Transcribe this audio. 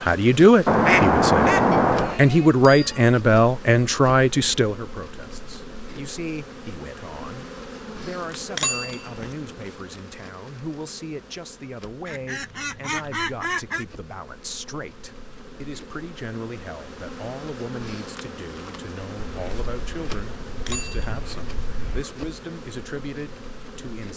"How do you do it?" he would say. And he would write Annabelle and try to still her protests. "You see," he went on, "there are 7 or 8 other newspapers in town who will see it just the other way, and I've got to keep the balance straight." It is pretty generally held that all a woman needs to do to know all about children is to have some. This wisdom is attributed to